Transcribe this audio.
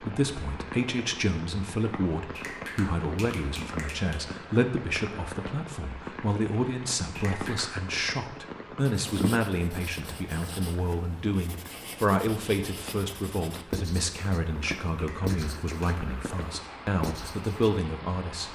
At this point, H.H. Jones and Philip Ward, who had already risen from their chairs, led the bishop off the platform, while the audience sat breathless and shocked. Ernest was madly impatient to be out in the world and doing, for our ill-fated first revolt that had miscarried in the Chicago Commune was ripening fast. Now that the building of Ardis